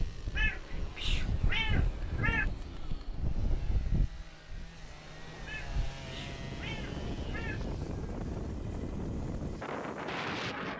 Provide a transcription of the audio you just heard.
(no speech)